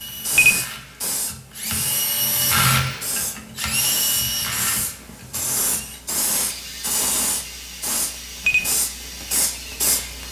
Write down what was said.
(no speech)